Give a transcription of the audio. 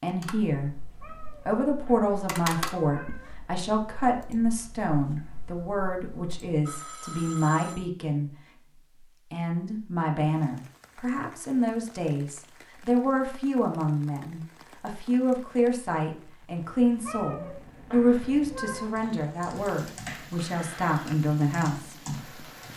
And here, over the portals of my fort, I shall cut in the stone the word which is to be my beacon and my banner. Perhaps in those days there were a few among men, a few of clear sight and clean soul, who refused to surrender that word. We shall stop and build a house.